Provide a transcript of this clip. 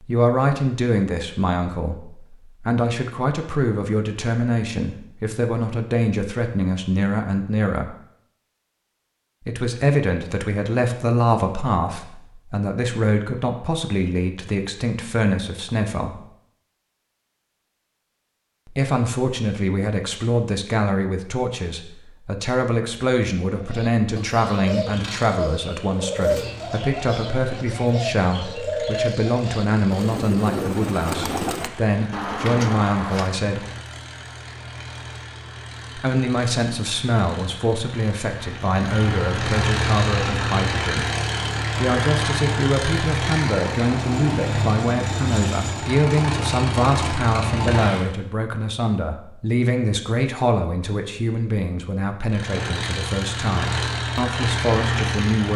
You are right in doing this, my uncle, and I should quite approve of your determination if there were not a danger threatening us nearer and nearer. It was evident that we had left the lava path, and that this road could not possibly lead to the extinct furnace of Snæfell. If unfortunately we had explored this gallery with torches, a terrible explosion would have put an end to travelling and travellers at one stroke. I picked up a perfectly formed shell, which had belonged to an animal not unlike the woodlouse. Then, joining my uncle, I said, "Only my sense of smell was forcibly affected by an odour of total carburetted hydrogen. We are just as if we were people of Hamburg going to Lübeck by way of Hanover. Yielding to some vast power from below, it had broken asunder, leaving this great hollow into which human beings were now penetrating for the first time. Pathless forest of the New World.